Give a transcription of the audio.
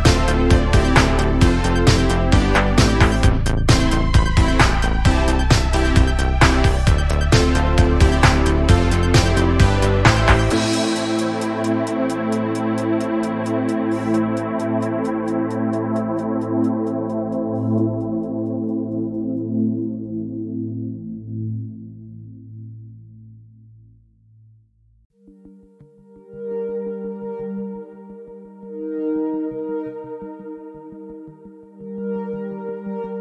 (no speech)